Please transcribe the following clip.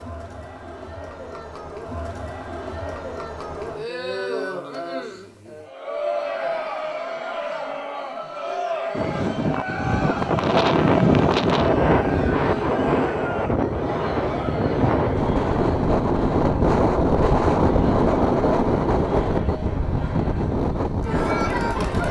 (no speech)